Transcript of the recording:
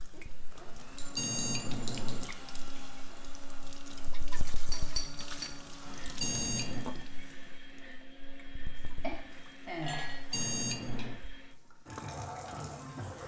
(no speech)